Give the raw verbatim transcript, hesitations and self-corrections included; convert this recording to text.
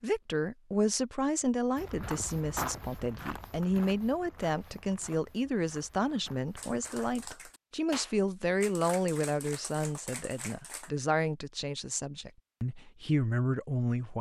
Victor was surprised and delighted to see Missus Pontellier, and he made no attempt to conceal either his astonishment or his delight. "She must feel very lonely without her son," said Edna, desiring to change the subject. He remembered only what